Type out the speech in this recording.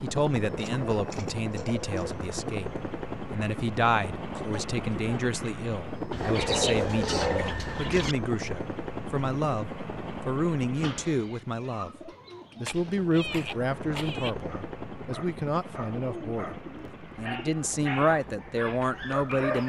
He told me that the envelope contained the details of the escape, and that if he died or was taken dangerously ill, it was to save Mitya alone. Forgive me, Grusha, for my love, for ruining you too with my love. This will be roofed with rafters and tarpaulin, as we cannot find enough board. And it didn't seem right that there weren't nobody to